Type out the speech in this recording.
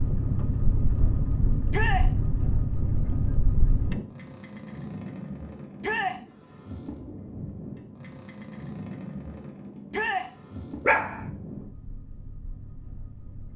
(no speech)